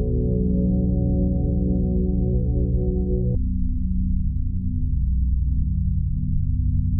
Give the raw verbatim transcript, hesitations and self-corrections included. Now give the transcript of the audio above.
(no speech)